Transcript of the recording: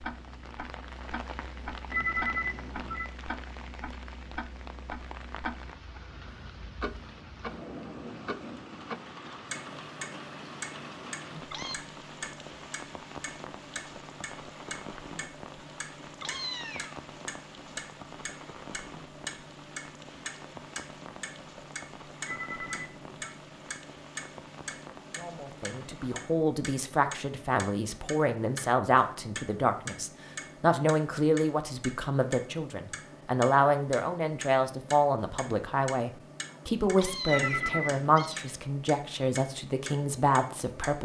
To behold these fractured families pouring themselves out into the darkness, not knowing clearly what has become of their children, and allowing their own entrails to fall on the public highway. People whispered with terror monstrous conjectures as to the king's baths of purple